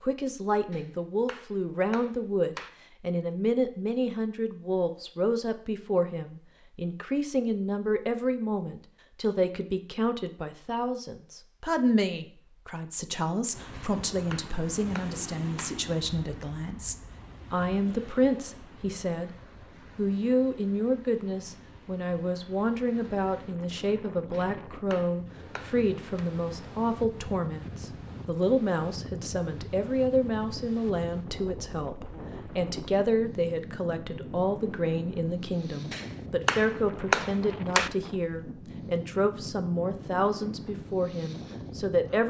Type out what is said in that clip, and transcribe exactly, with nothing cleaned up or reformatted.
Quick as lightning the wolf flew round the wood, and in a minute many hundred wolves rose up before him, increasing in number every moment, till they could be counted by thousands. "Pardon me," cried Sir Charles, promptly interposing and understanding the situation at a glance. "I am the Prince," he said, "who you, in your goodness, when I was wandering about in the shape of a black crow, freed from the most awful torments." The little mouse had summoned every other mouse in the land to its help, and together they had collected all the grain in the kingdom. But Ferko pretended not to hear, and drove some more thousands before him, so that every